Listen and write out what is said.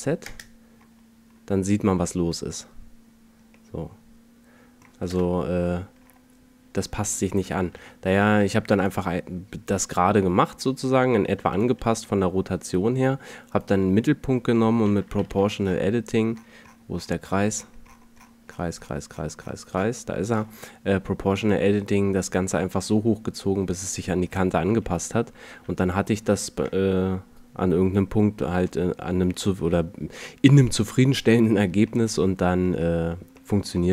Z, dann sieht man, was los ist. So. Also, das passt sich nicht an. Daher, ich habe dann einfach das gerade gemacht sozusagen, in etwa angepasst von der Rotation her, habe dann einen Mittelpunkt genommen und mit Proportional Editing, wo ist der Kreis? Kreis, da ist er. Proportional Editing, das Ganze einfach so hochgezogen, bis es sich an die Kante angepasst hat. Und dann hatte ich das an irgendeinem Punkt halt in einem zufriedenstellenden Ergebnis und dann funktioniert